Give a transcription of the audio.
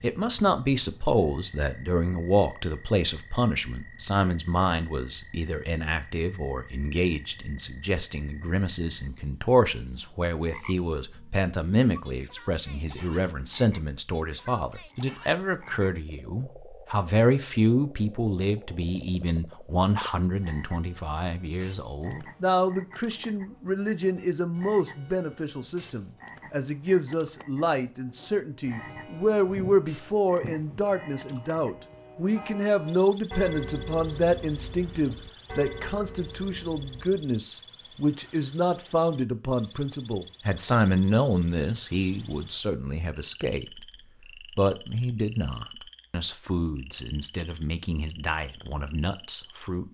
It must not be supposed that during the walk to the place of punishment, Simon's mind was either inactive or engaged in suggesting the grimaces and contortions wherewith he was pantomimically expressing his irreverent sentiments toward his father. Did it ever occur to you how very few people live to be even 125 years old? Now, the Christian religion is a most beneficial system, as it gives us light and certainty where we were before in darkness and doubt. We can have no dependence upon that instinctive, that constitutional goodness which is not founded upon principle. Had Simon known this, he would certainly have escaped, but he did not. Foods instead of making his diet one of nuts, fruit,